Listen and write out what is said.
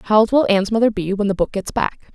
How old will Anne's mother be when the book gets back?